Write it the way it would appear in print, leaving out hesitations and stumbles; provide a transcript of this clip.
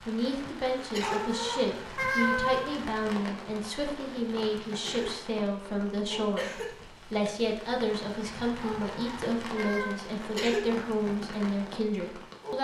Beneath the benches of his ship he tightly bounded, and swiftly he made his ships sail from the shore, lest yet others of his company might eat of the lotus and forget their homes and their kindred.